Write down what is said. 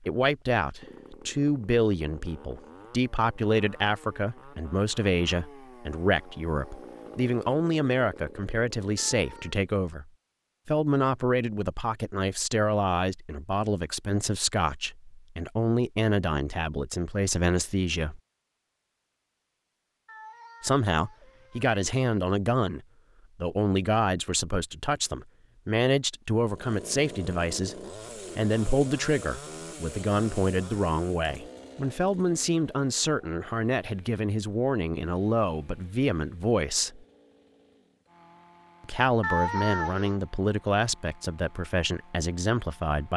It wiped out 2 billion people, depopulated Africa and most of Asia, and wrecked Europe, leaving only America comparatively safe to take over. Feldman operated with a pocket knife sterilized in a bottle of expensive scotch, and only anodyne tablets in place of anesthesia. Somehow, he got his hand on a gun, though only guides were supposed to touch them, managed to overcome its safety devices, and then pulled the trigger, with the gun pointed the wrong way. When Feldman seemed uncertain, Harnett had given his warning in a low but vehement voice. The caliber of men running the political aspects of that profession as exemplified by